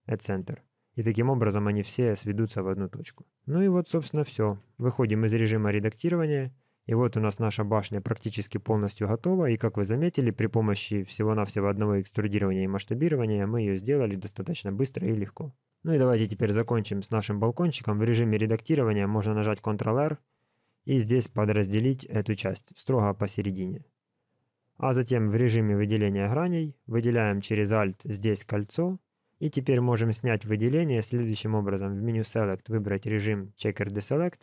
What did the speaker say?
Center. И таким образом они все сведутся в одну точку. Ну и вот, собственно, все. Выходим из режима редактирования. И вот у нас наша башня практически полностью готова. И как вы заметили, при помощи всего-навсего одного экструдирования и масштабирования мы ее сделали достаточно быстро и легко. Ну и давайте теперь закончим с нашим балкончиком. В режиме редактирования можно нажать Ctrl-R и здесь подразделить эту часть строго посередине. А затем в режиме выделения граней выделяем через Alt здесь кольцо. И теперь можем снять выделение следующим образом. В меню Select выбрать режим Checker Deselect